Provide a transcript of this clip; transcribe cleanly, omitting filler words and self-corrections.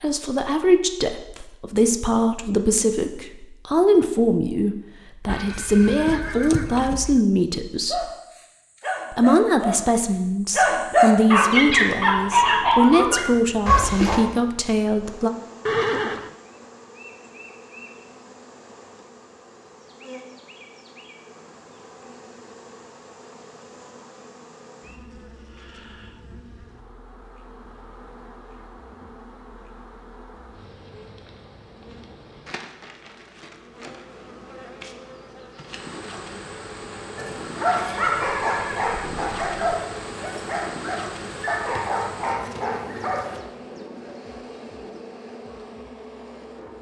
As for the average depth of this part of the Pacific, I'll inform you that it's a mere 4,000 meters. Among other specimens from these waterways were nets brought up some peacock-tailed